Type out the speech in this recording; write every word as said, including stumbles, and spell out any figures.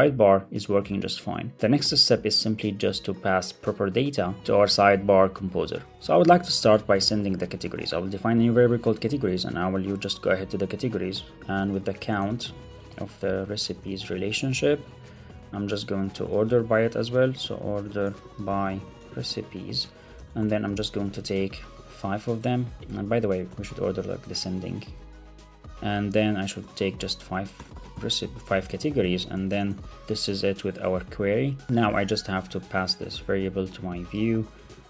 sidebar is working just fine. The next step is simply just to pass proper data to our sidebar composer. So I would like to start by sending the categories. I will define a new variable called categories, and I will you just go ahead to the categories, and with the count of the recipes relationship, I'm just going to order by it as well. So order by recipes, and then I'm just going to take five of them. And by the way, we should order like descending, and then I should take just five five categories, and then this is it with our query. Now I just have to pass this variable to my view,